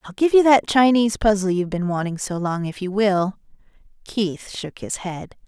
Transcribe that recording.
I'll give you that Chinese puzzle you've been wanting so long if you will." Keith shook his head.